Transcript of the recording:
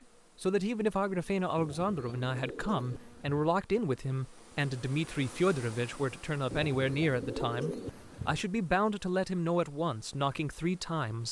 so that even if Agrafena Alexandrovna had come and were locked in with him, and Dmitri Fyodorovich were to turn up anywhere near at the time, I should be bound to let him know at once, knocking 3 times,